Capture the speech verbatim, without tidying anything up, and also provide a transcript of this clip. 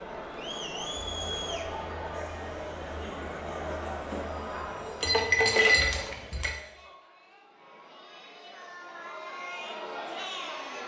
(no speech)